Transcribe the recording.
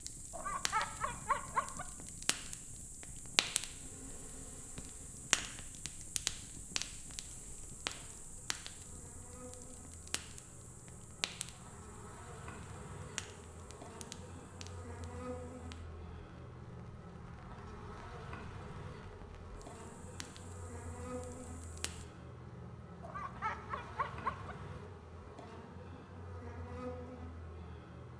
(no speech)